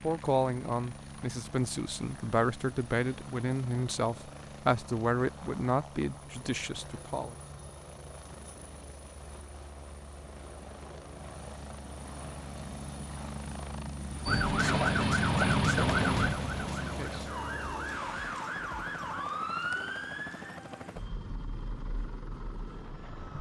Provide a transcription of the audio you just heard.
Before calling on Mrs. Bensusan, the barrister debated within himself as to whether it would not be judicious to call.